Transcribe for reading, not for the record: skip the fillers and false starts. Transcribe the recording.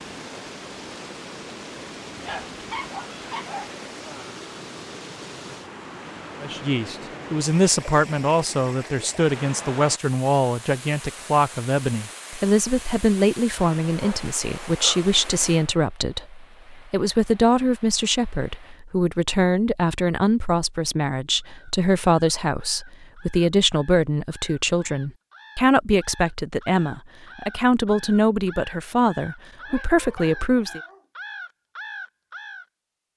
Fresh yeast. It was in this apartment also that there stood against the western wall a gigantic clock of ebony. Elizabeth had been lately forming an intimacy which she wished to see interrupted. It was with the daughter of Mr. Shepherd, who had returned after an unprosperous marriage to her father's house, with the additional burden of 2 children. It cannot be expected that Emma, accountable to nobody but her father, who perfectly approves the